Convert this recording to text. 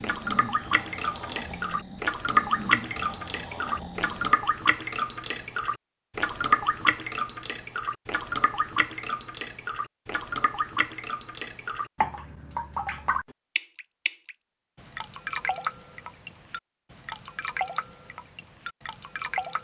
(no speech)